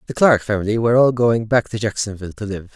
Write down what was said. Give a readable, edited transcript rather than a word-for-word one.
The Clark family were all going back to Jacksonville to live.